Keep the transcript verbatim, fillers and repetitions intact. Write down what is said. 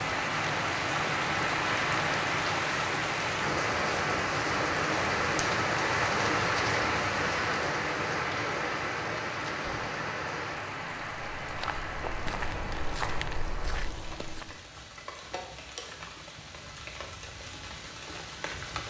(no speech)